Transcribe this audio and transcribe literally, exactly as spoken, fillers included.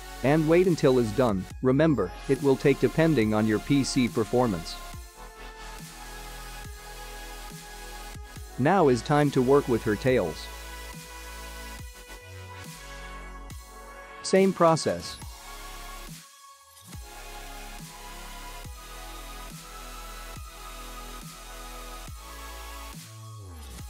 And wait until it's done. Remember, it will take depending on your P C performance. Now is time to work with her tails. Same process.